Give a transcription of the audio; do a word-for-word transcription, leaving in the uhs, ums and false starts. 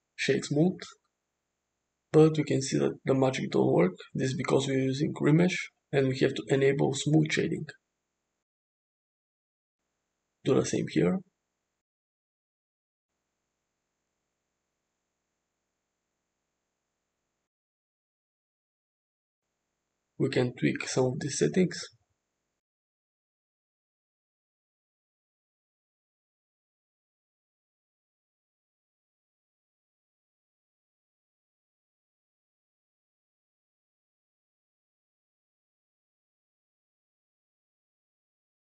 shake smooth, but you can see that the magic don't work. This is because we're using remesh and we have to enable smooth shading. Do the same here. We can tweak some of these settings.